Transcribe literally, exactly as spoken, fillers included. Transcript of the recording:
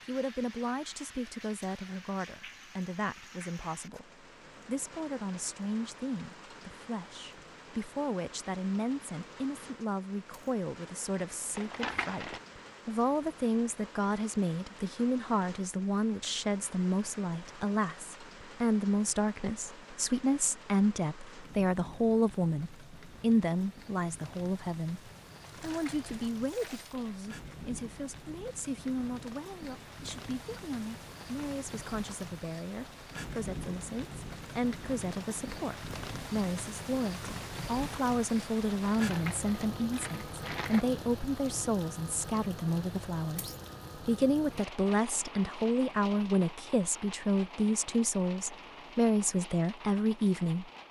he would have been obliged to speak to Cosette of her garter, and that was impossible. This bordered on a strange theme, the flesh, before which that immense and innocent love recoiled with a sort of sacred fright. Of all the things that God has made, the human heart is the one which sheds the most light, alas, and the most darkness, sweetness and depth. They are the whole of woman. In them lies the whole of heaven. I want you to be well, because, in the first place, if you are not well, you should be very well. Marius was conscious of a barrier, Cosette's innocence, and Cosette of a support, Marius's loyalty. All flowers unfolded around them and sent them incense, and they opened their souls and scattered them over the flowers. Beginning with that blessed and holy hour when a kiss betrothed these two souls, Marius was there every evening.